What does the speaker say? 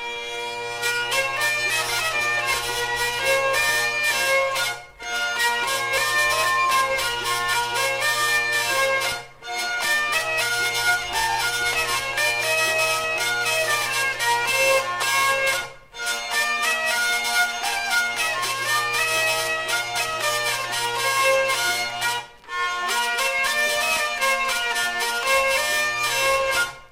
(no speech)